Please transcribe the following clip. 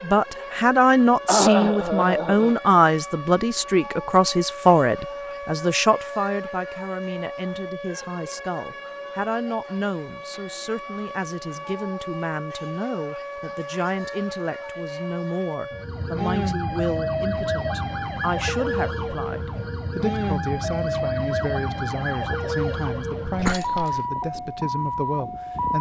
But had I not seen with my own eyes the bloody streak across his forehead as the shot fired by Karamaneh entered his high skull, had I not known, so certainly as it is given to man to know, that the giant intellect was no more, the mighty will impotent, I should have replied. The difficulty of satisfying these various desires at the same time is the primary cause of the despotism of the will, and